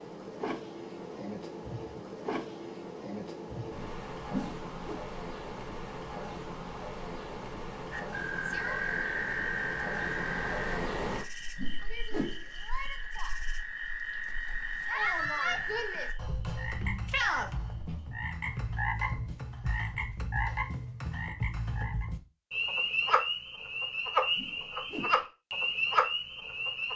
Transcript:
Damn it. Damn it. Zero? Okay, so that's right at the top. Oh my goodness! Caleb!